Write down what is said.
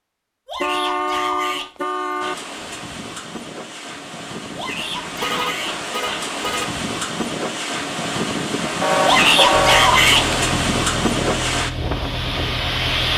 (no speech)